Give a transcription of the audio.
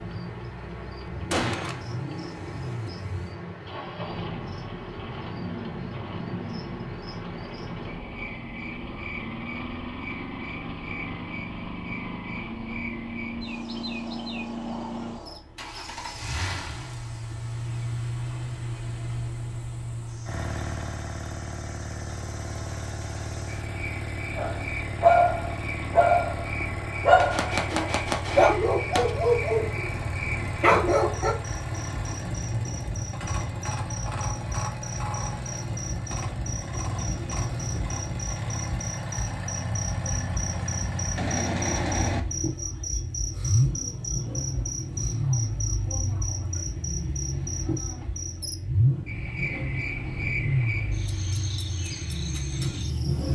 (no speech)